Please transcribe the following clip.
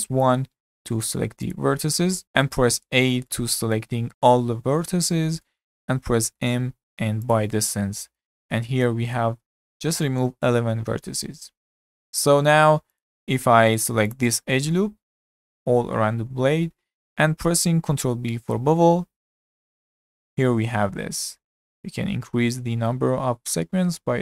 1 to select the vertices, and press A to selecting all the vertices, and press M and by distance. And here we have just remove 11 vertices. So now if I select this edge loop all around the blade and pressing Ctrl B for bevel, here we have this. We can increase the number of segments by